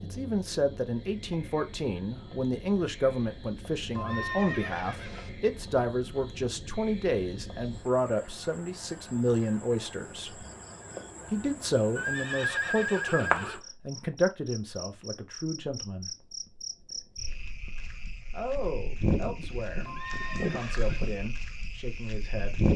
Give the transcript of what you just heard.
It's even said that in 1814, when the English government went fishing on its own behalf, its divers worked just 20 days and brought up 76 million oysters. He did so in the most cordial terms and conducted himself like a true gentleman. "Oh, elsewhere," Conseil put in, shaking his head.